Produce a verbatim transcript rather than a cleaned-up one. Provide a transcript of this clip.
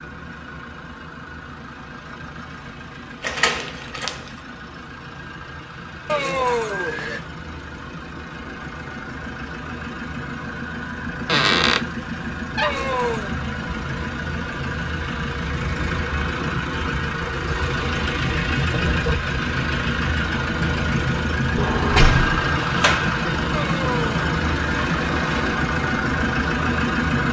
(no speech)